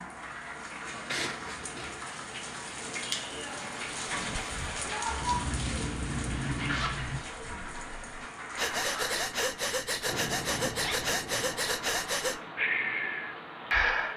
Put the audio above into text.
(no speech)